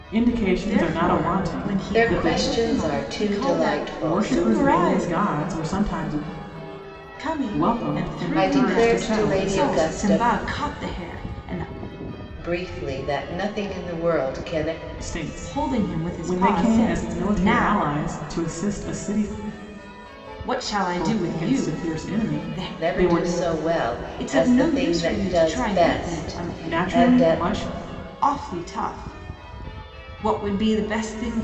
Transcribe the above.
Indications are not a wanting. Their questions are too delightful. Worshippers of various gods were sometimes welcome. I declare to the Lady Augusta briefly that nothing in the world can states holding him with his when they came as military allies to assist a city. What shall I do with you? A fierce enemy. Never do so well as the thing that does best. Naturally, much awfully tough. What would be the best thing